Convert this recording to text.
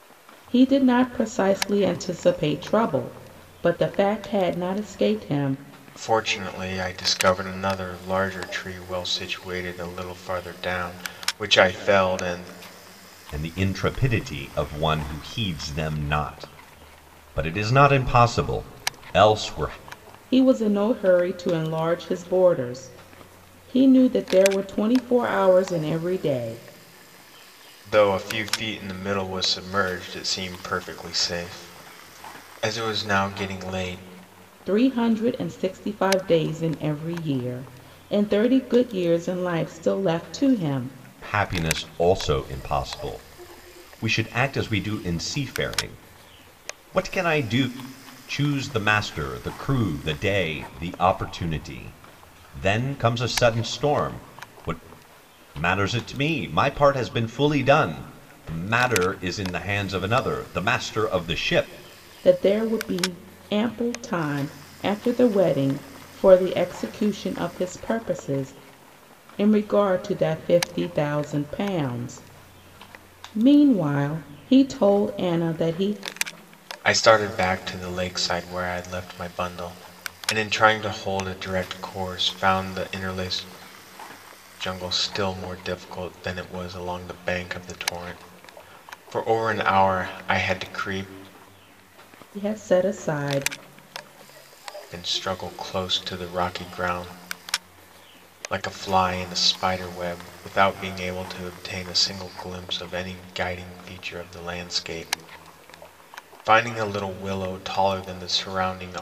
He did not precisely anticipate trouble, but the fact had not escaped him. Fortunately, I discovered another larger tree well situated a little farther down, which I felled, and the intrepidity of one who heeds them not. But it is not impossible, else were... He was in no hurry to enlarge his borders. He knew that there were 24 hours in every day. Though a few feet in the middle was submerged, it seemed perfectly safe. As it was now getting late, 365 days in every year, and 30 good years in life still left to him. Happiness also impossible. We should act as we do in seafaring. What can I do? Choose the master, the crew, the day, the opportunity. Then comes a sudden storm. What matters it to me? My part has been fully done. The matter is in the hands of another, the master of the ship. That there would be ample time after the wedding for the execution of his purposes in regard to that 50,000 pounds. Meanwhile, he told Anna that I started back to the lakeside where I had left my bundle, and in trying to hold a direct course, found the interlaced jungle still more difficult than it was along the bank of the torrent. For over an hour I had to creep, he had set aside, and struggle close to the rocky ground, like a fly in a spider web, without being able to obtain a single glimpse of any guiding feature of the landscape. Finding a little willow taller than the surrounding